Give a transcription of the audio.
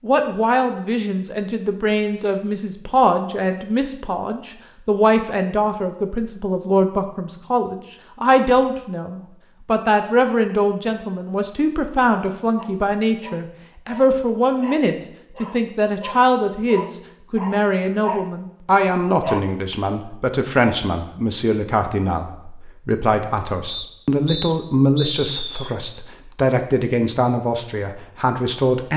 What wild visions entered the brains of Mrs. Podge and Miss Podge, the wife and daughter of the Principal of Lord Buckram's College, I don't know, but that reverend old gentleman was too profound a flunkey by nature ever for 1 minute to think that a child of his could marry a nobleman. "I am not an Englishman, but a Frenchman, Monsieur le Cardinal," replied Athos. The little malicious thrust directed against Anne of Austria had restored